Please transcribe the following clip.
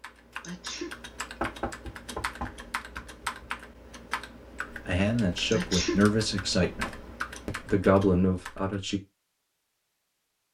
A hand that shook with nervous excitement. The Goblin of Arachi